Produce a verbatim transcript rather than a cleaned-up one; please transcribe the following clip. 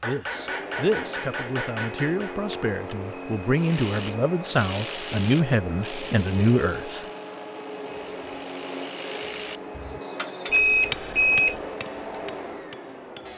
This, this, coupled with our material prosperity, will bring into our beloved South a new heaven and a new earth.